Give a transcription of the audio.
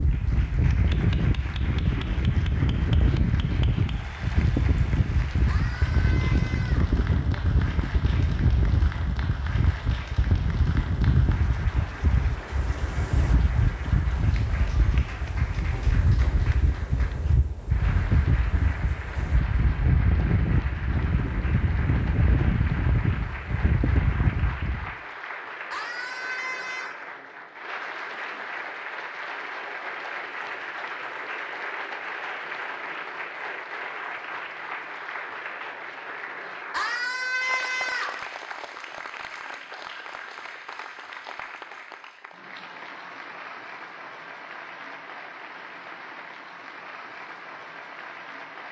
(no speech)